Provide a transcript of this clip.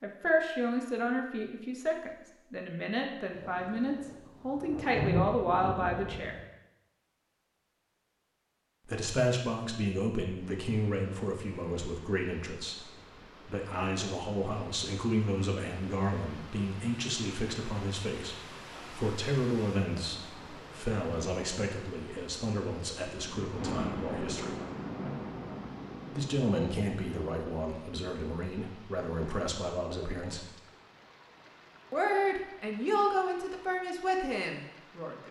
At first, she only stood on her feet a few seconds, then a minute, then 5 minutes, holding tightly all the while by the chair. The dispatch box being opened, the king read for a few moments with great interest. The eyes of the whole house, including those of Anne Garland, being anxiously fixed upon his face, for terrible events fell as unexpectedly as thunderbolts at this critical time of our history. "This gentleman can't be the right one," observed the Marine, rather impressed by Bob's appearance. "Word, and you'll go into the furnace with him," roared